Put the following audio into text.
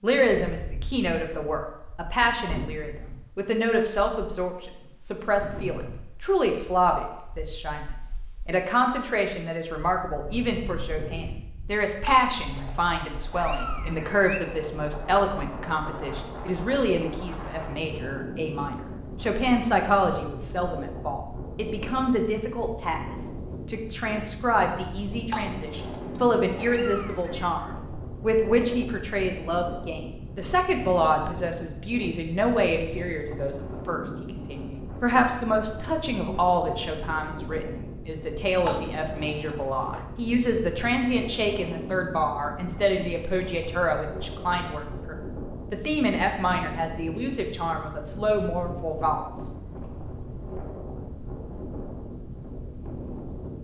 Lyrism is the keynote of the work, a passionate lyrism, with a note of self-absorption, suppressed feeling, truly Slavic, this shyness, and a concentration that is remarkable even for Chopin. There is passion refined and swelling in the curves of this most eloquent composition. It is really in the keys of F major or A minor. Chopin's psychology was seldom at fault. It becomes a difficult task to transcribe the easy transition, full of an irresistible charm, with which he portrays love's game. The second ballade possesses beauties in no way inferior to those of the first, he continued. Perhaps the most touching of all that Chopin has written is the tale of the F major ballade. He uses the transient shake in the third bar instead of the appoggiatura with which Klindworth preferred. The theme in F minor has the elusive charm of a slow, mournful valse.